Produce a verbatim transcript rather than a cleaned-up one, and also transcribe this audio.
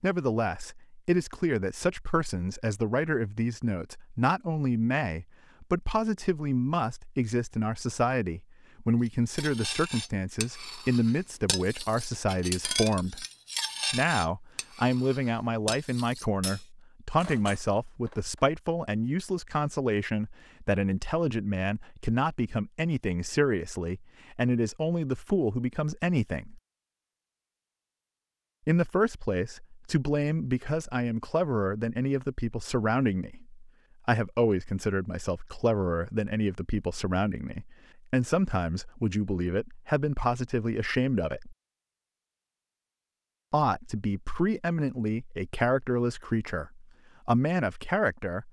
Nevertheless, it is clear that such persons as the writer of these notes not only may, but positively must exist in our society, when we consider the circumstances in the midst of which our society is formed. Now, I am living out my life in my corner, taunting myself with the spiteful and useless consolation that an intelligent man cannot become anything seriously, and it is only the fool who becomes anything. In the first place, to blame because I am cleverer than any of the people surrounding me. I have always considered myself cleverer than any of the people surrounding me, and sometimes, would you believe it, have been positively ashamed of it. Ought to be preeminently a characterless creature. A man of character